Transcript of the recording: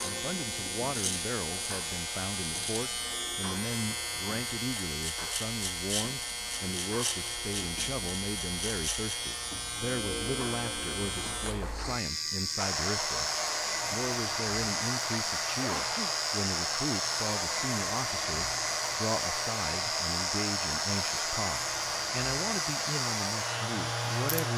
An abundance of water in barrels had been found in the fort, and the men drank it eagerly as the sun was warm and the work with spade and shovel made them very thirsty. There was little laughter or display of triumph inside the earthwork, nor was there any increase of cheer when the recruits saw the senior officers draw aside and engage in anxious talk. "And I want to be in on the next move, whatever